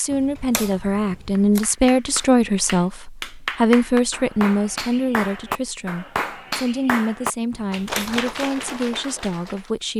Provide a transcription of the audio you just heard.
soon repented of her act and in despair destroyed herself, having first written a most tender letter to Tristram, sending him at the same time a beautiful and sagacious dog of which she